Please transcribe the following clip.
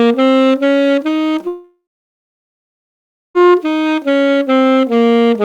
(no speech)